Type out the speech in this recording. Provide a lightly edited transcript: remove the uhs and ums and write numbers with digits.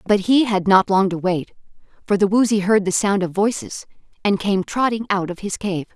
But he had not long to wait, for the Woozy heard the sound of voices and came trotting out of his cave.